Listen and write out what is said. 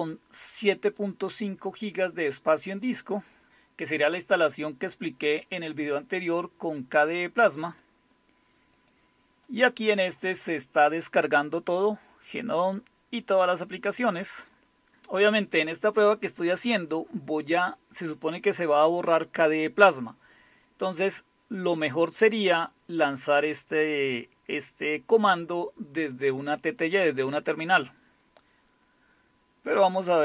con 7.5 GB de espacio en disco, que sería la instalación que expliqué en el video anterior con KDE Plasma. Y aquí en este se está descargando todo, Genome y todas las aplicaciones. Obviamente en esta prueba que estoy haciendo se supone que se va a borrar KDE Plasma. Entonces lo mejor sería lanzar este comando desde una TTY, desde una terminal. Pero vamos a ver.